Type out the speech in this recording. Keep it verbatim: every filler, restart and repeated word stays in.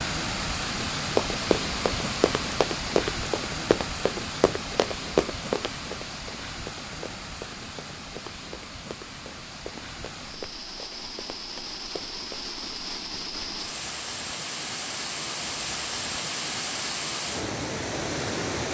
(no speech)